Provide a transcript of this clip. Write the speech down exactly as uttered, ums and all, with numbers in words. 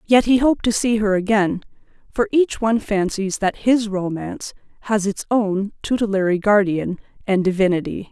Yet he hoped to see her again, for each one fancies that his romance has its own tutelary guardian and divinity.